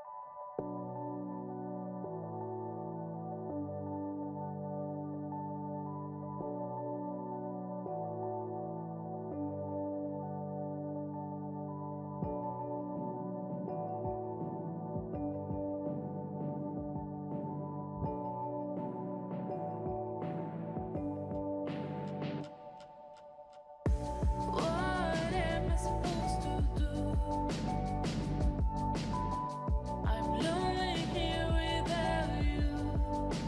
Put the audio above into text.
(no speech)